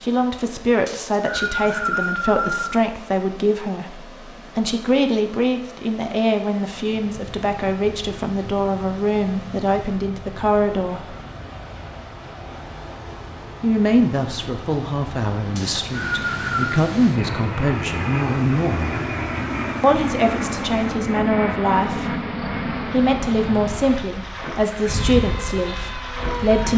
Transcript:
She longed for spirits so that she tasted them and felt the strength they would give her, and she greedily breathed in the air when the fumes of tobacco reached her from the door of a room that opened into the corridor. He remained thus for a full half-hour in the street, recovering his composure more and more. All his efforts to change his manner of life, he meant to live more simply, as the students live, led to